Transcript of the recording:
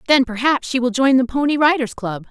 Then perhaps she will join the Pony Riders Club.